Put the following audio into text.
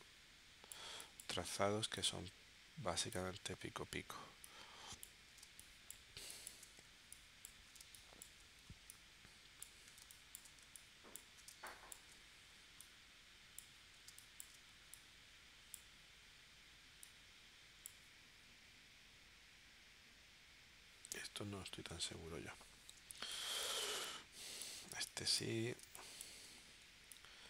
trazados que son básicamente pico-pico. Esto no estoy tan seguro yo. Este sí.